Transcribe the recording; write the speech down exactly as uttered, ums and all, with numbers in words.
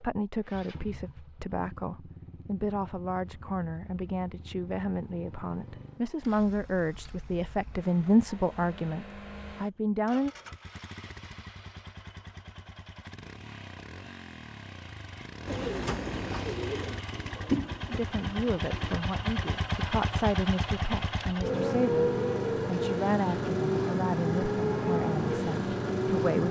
Putney took out a piece of tobacco and bit off a large corner and began to chew vehemently upon it. Missus Munger urged with the effect of invincible argument, "I've been down in..." different view of it from what you do. She caught sight of Mister Peck and Mister Sable, and she ran after them, Aladdin with them, where Annie sat, away with